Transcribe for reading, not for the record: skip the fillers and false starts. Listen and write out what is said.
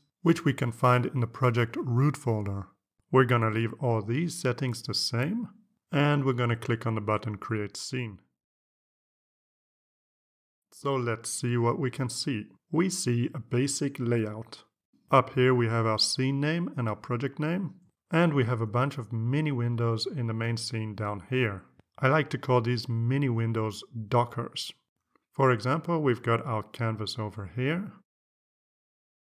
which we can find in the project root folder. We're going to leave all these settings the same, and we're going to click on the button Create Scene. So let's see what we can see. We see a basic layout. Up here we have our scene name and our project name, and we have a bunch of mini windows in the main scene down here. I like to call these mini windows dockers. For example, we've got our canvas over here.